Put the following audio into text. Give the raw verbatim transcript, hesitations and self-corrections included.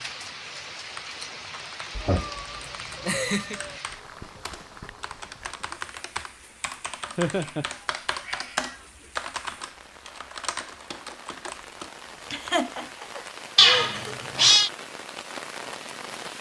(no speech)